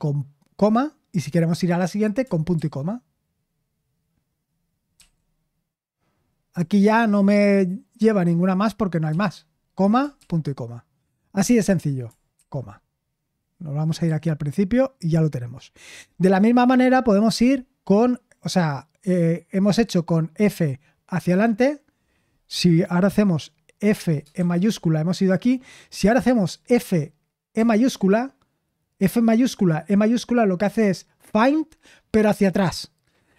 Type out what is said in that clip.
con coma, y si queremos ir a la siguiente, con punto y coma. Aquí ya no me lleva ninguna más porque no hay más. Coma, punto y coma. Así de sencillo. Coma. Nos vamos a ir aquí al principio y ya lo tenemos. De la misma manera podemos ir con, o sea, hemos hecho con F hacia adelante. Si ahora hacemos F en mayúscula, hemos ido aquí. Si ahora hacemos F en mayúscula, E mayúscula lo que hace es find, pero hacia atrás.